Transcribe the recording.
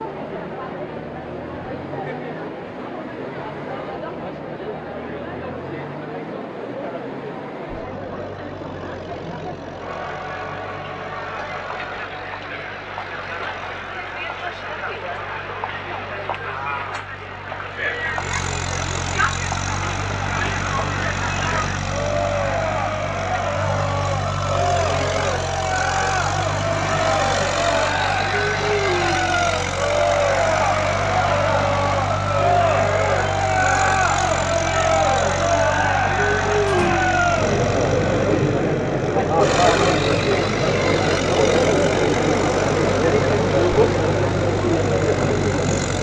(no speech)